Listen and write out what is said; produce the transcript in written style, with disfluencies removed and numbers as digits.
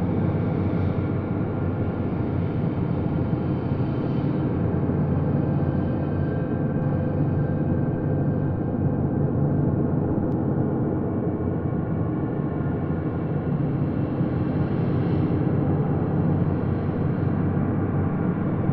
(no speech)